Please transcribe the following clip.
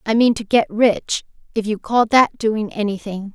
I mean to get rich, if you call that doing anything.